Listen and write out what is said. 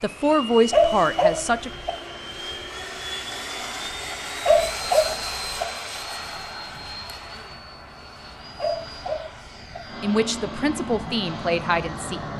The four-voiced part has such a... in which the principal theme played hide and seek.